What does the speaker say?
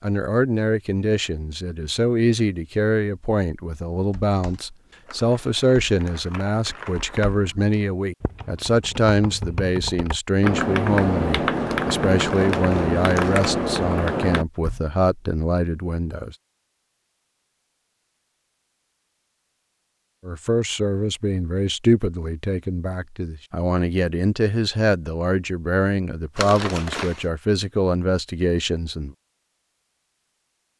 Under ordinary conditions, it is so easy to carry a point with a little bounce. Self-assertion is a mask which covers many a week. At such times, the bay seems strangely homely, especially when the eye rests on our camp with the hut and lighted windows. Our first service being very stupidly taken back to I want to get into his head the larger bearing of the problems which our physical investigations and